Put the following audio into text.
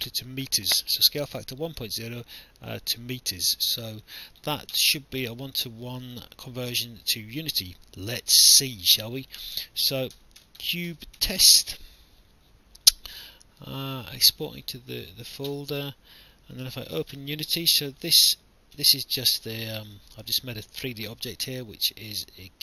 it to meters, so scale factor 1.0 to meters. So that should be a 1-to-1 conversion to unity. Let's see, shall we? So cube test, exporting to the folder, and then if I open Unity, so this is just the I've just made a 3D object here, which is a